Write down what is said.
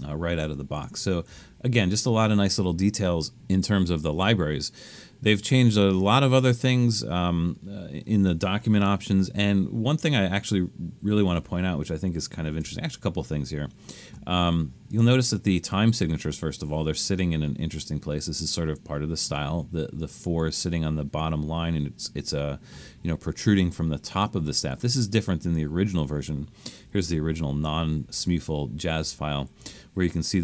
right out of the box. So again, just a lot of nice little details in terms of the libraries. They've changed a lot of other things in the document options. And one thing I actually really want to point out, which I think is kind of interesting, actually a couple of things here. You'll notice that the time signatures, first of all, they're sitting in an interesting place. This is sort of part of the style. The 4 is sitting on the bottom line, and it's protruding from the top of the staff. This is different than the original version. Here's the original non-SMUFL Jazz file, where you can see